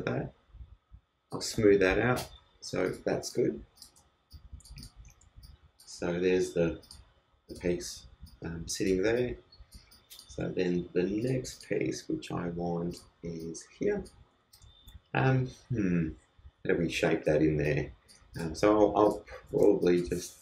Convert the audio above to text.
that. I'll smooth that out, so that's good. So there's the piece sitting there. So then the next piece which I want is here. How do we shape that in there? So I'll probably just